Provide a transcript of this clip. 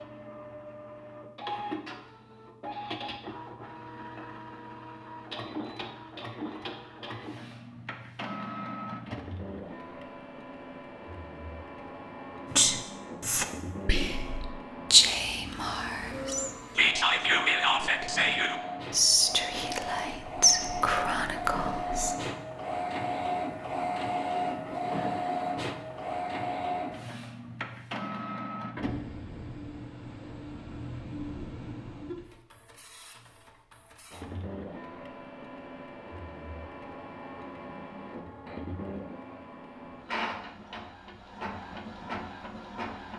Streetlight Chronicles.